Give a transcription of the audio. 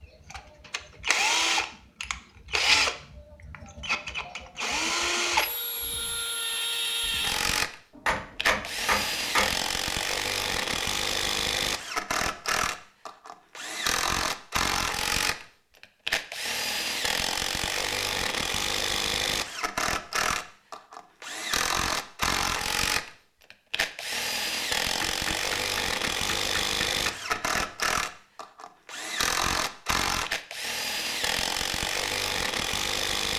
(no speech)